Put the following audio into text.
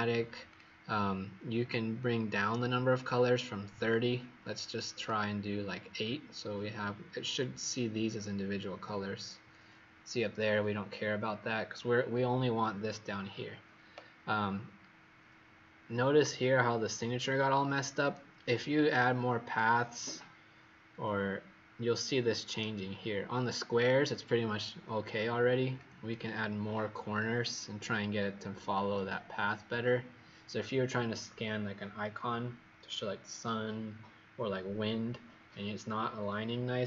you can bring down the number of colors from 30. Let's just try and do like 8. So it should see these as individual colors. See up there, we don't care about that because we only want this down here. Notice here how the signature got all messed up. If you add more paths, or you'll see this changing here. On the squares, it's pretty much okay already. We can add more corners and try and get it to follow that path better. So if you were trying to scan like an icon to show like sun or like wind and it's not aligning nice,